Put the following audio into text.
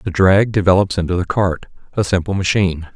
The drag develops into the cart, a simple machine.